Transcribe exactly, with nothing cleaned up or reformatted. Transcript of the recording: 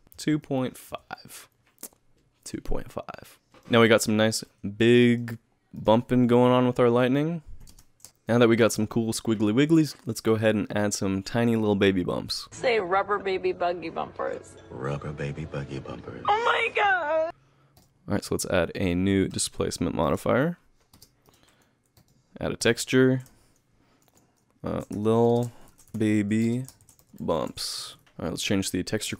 two point five. two point five. Now we got some nice big bumping going on with our lightning. Now that we got some cool squiggly wigglies, let's go ahead and add some tiny little baby bumps. Say rubber baby buggy bumpers. Rubber baby buggy bumpers. Oh my god! Alright, so let's add a new displacement modifier. Add a texture. Uh, lil baby bumps. Alright, let's change the texture